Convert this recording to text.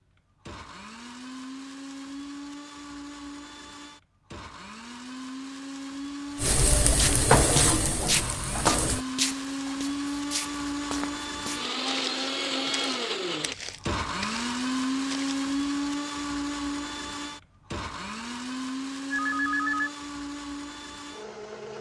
(no speech)